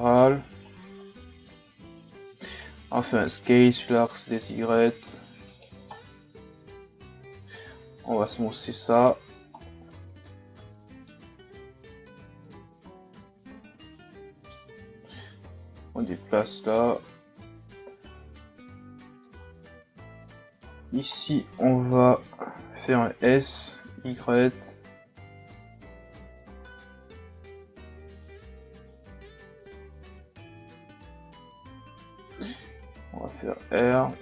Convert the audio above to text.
Enfin, skate, flax, des cigarettes. On va se mousser ça. On déplace là. Ici, on va faire un S, Y. On va faire R.